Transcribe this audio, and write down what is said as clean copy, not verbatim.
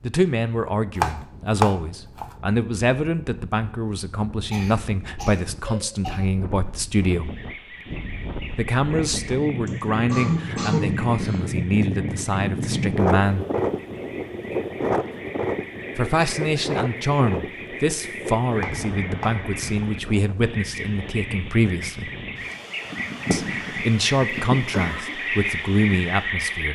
The two men were arguing, as always, and it was evident that the banker was accomplishing nothing by this constant hanging about the studio. The cameras still were grinding, and they caught him as he kneeled at the side of the stricken man. For fascination and charm, this far exceeded the banquet scene which we had witnessed in the taking previously, in sharp contrast with the gloomy atmosphere